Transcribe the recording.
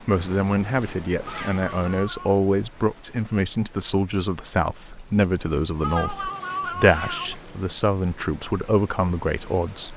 Most of them were inhabited yet, and their owners always brought information to the soldiers of the south, never to those of the north. The dash of the southern troops would overcome the great odds.